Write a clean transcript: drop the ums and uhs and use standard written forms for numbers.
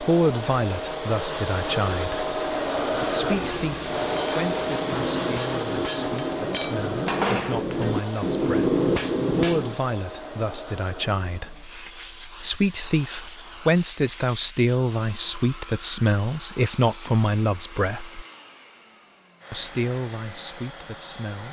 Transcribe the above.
Forward, violet, thus did I chide. Sweet thief, whence didst thou steal a life sweet that smells, if not from my love's breath? Forward, violet, thus did I chide. Sweet thief, whence didst thou steal thy sweet that smells, if not from my love's breath? Steal thy sweet that smells.